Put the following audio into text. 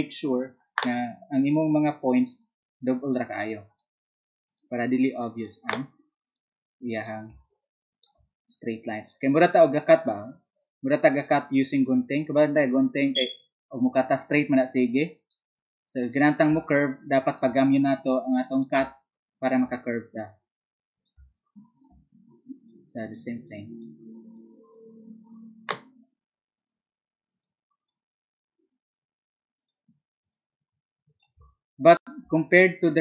make sure na ang imong mga points double ra kaayo para dili obvious ang iyahang straight lines. Kay mura ta og gakat ba? Mura ta gakat using gunting. Kabalan tayo gunting kay og mukata straight man na sige. So ginantang mo curve, dapat pagamyon nato ang atong cut para maka-curve ta. So the same thing. But compared to the